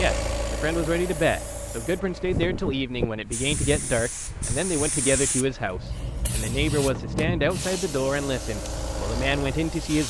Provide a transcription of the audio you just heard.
Yes, the friend was ready to bet, so Gudbrand stayed there till evening when it began to get dark, and then they went together to his house. And the neighbor was to stand outside the door and listen, while the man went in to see his